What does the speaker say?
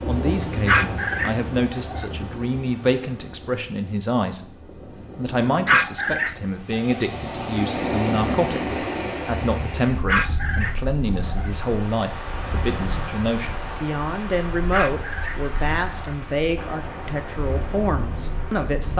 On these occasions I have noticed such a dreamy, vacant expression in his eyes, that I might have suspected him of being addicted to the use of some narcotic, had not the temperance and cleanliness of his whole life forbidden such a notion. Beyond and remote were vast and vague architectural forms. Of its